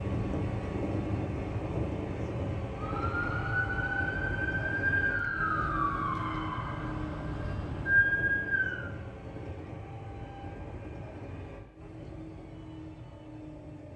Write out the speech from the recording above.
(no speech)